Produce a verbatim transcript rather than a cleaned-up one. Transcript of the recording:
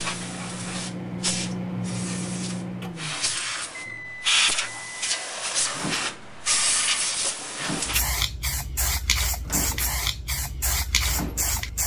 (no speech)